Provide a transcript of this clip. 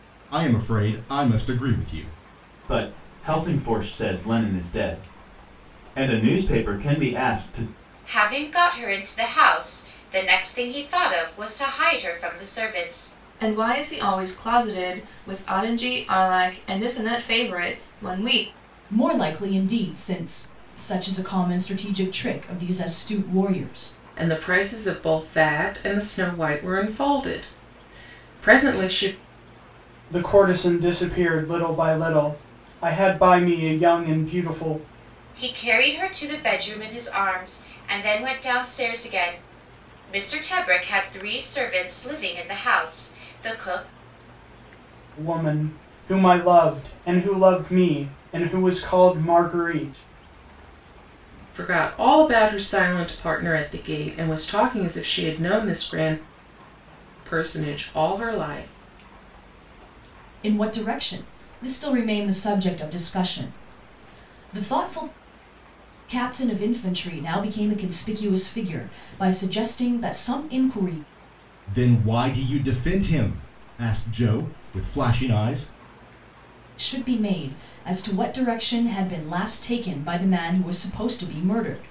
I am afraid I must agree with you. But Helsingfors says Lenin is dead. And a newspaper can be asked to... Having got her into the house, the next thing he thought of was to hide her from the servants. And why is he always closeted with Adenji, Arlak, and this and that favorite when we... More likely indeed, since such is a common strategic trick of these astute warriors. And the prices of both that and the Snow White were unfolded. Presently she... The courtesan disappeared little by little. I had by me a young and beautiful... He carried her to the bedroom in his arms, and then went downstairs again. Mr. Tebrick had 3 servants living in the house. The cook... Woman, whom I loved, and who loved me, and who was called Marguerite. Forgot all about her silent partner at the gate, and was talking as if she had known this grand personage all her life. In what direction? This still remained the subject of discussion. The thoughtful captain of infantry now became a conspicuous figure by suggesting that some inquiry... Then why do you defend him? Asked Joe, with flashing eyes. Should be made as to what direction had been last taken by the man who was supposed to be murdered.